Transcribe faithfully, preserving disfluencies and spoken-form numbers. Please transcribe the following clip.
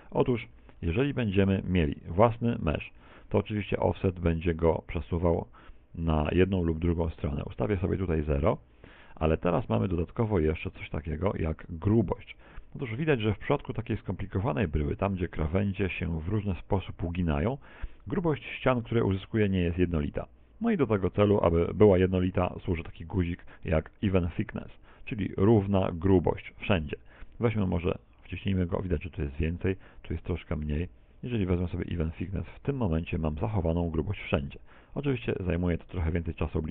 Otóż, jeżeli będziemy mieli własny mesh, to oczywiście offset będzie go przesuwał na jedną lub drugą stronę. Ustawię sobie tutaj zero, ale teraz mamy dodatkowo jeszcze coś takiego jak grubość. Otóż widać, że w przypadku takiej skomplikowanej bryły, tam gdzie krawędzie się w różny sposób uginają, grubość ścian, które uzyskuje, nie jest jednolita. No i do tego celu, aby była jednolita, służy taki guzik jak even thickness, czyli równa grubość wszędzie. Weźmy może, wciśnijmy go, widać, że tu jest więcej, tu jest troszkę mniej. Jeżeli wezmę sobie even thickness, w tym momencie mam zachowaną grubość wszędzie. Oczywiście zajmuje to trochę więcej czasu